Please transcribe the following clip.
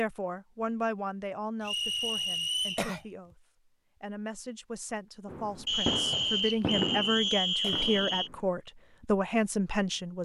Therefore, one by one they all knelt before him and took the oath, and a message was sent to the false prince, forbidding him ever again to appear at court, though a handsome pension was